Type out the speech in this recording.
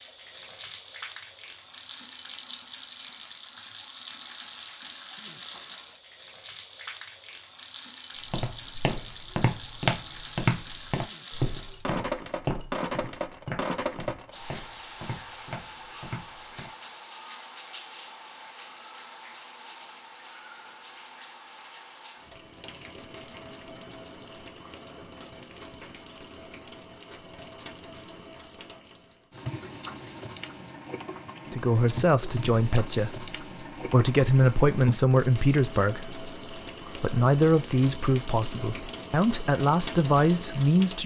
To go herself to join Petya, or to get him an appointment somewhere in Petersburg. But neither of these proved possible. The Count at last devised means to